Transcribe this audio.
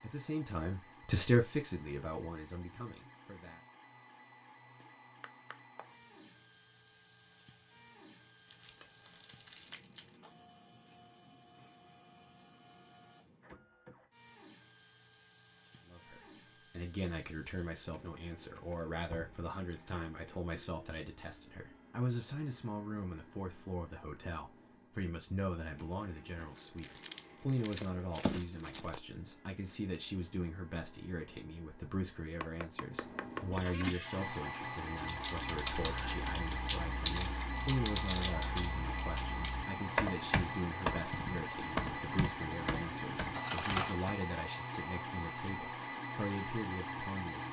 At the same time, to stare fixedly about one is unbecoming for that. And again, I could return myself no answer, or rather, for the 100th time, I told myself that I detested her. I was assigned a small room on the 4th floor of the hotel, for you must know that I belong to the general suite. Polina was not at all pleased at my questions. I could see that she was doing her best to irritate me with the brusquerie of her answers. "Why are you yourself so interested in them?" was her retort. She eyed me from this. Polina was not at all pleased at my questions. I could see that she was doing her best to irritate me with the brusquerie of her answers, but she was delighted that I should sit next to her table. He appeared to look upon me as